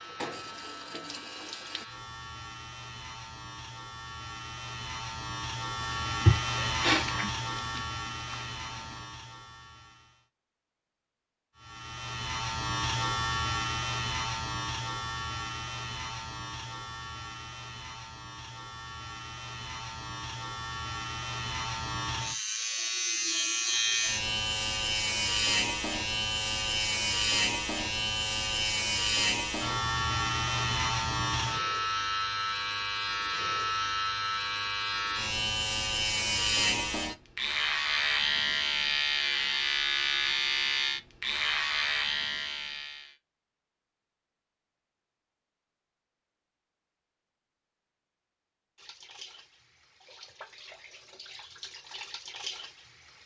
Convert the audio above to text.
(no speech)